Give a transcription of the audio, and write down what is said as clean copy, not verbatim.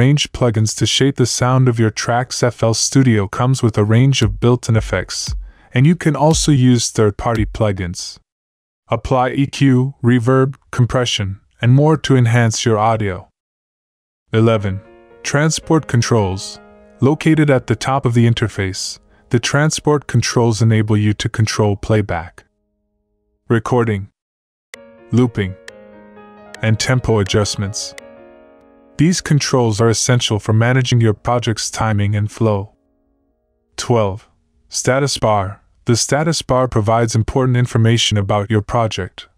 Range plugins to shape the sound of your tracks. FL Studio comes with a range of built-in effects, and you can also use third-party plugins. Apply EQ, reverb, compression, and more to enhance your audio. 11. Transport controls. Located at the top of the interface, the transport controls enable you to control playback, recording, looping, and tempo adjustments. These controls are essential for managing your project's timing and flow. 12. Status bar. The status bar provides important information about your project,